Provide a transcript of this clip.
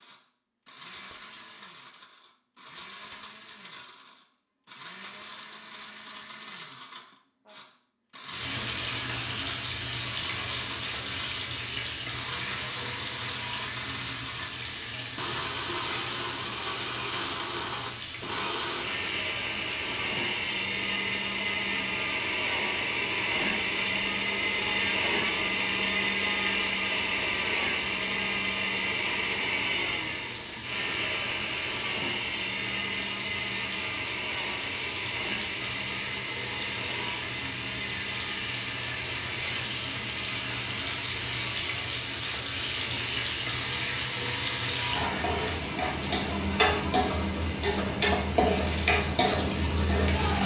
(no speech)